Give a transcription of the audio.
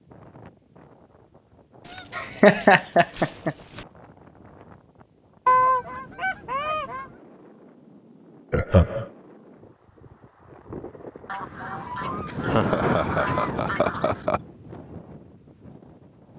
(no speech)